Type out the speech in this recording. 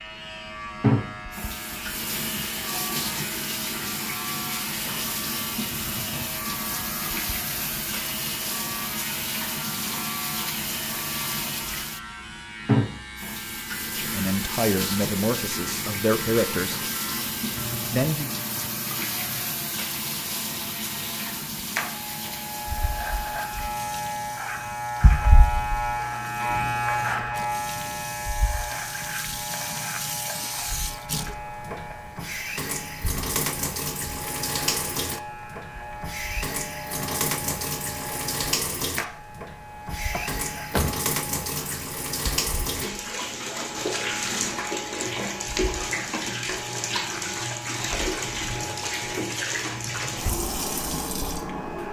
Entire metamorphosis of their characters. Then